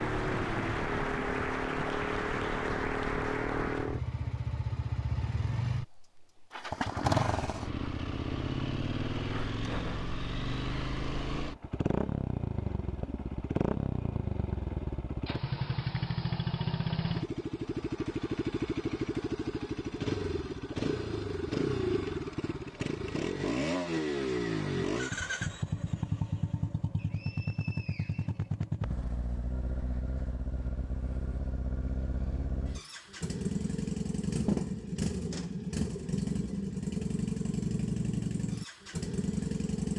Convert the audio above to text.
(no speech)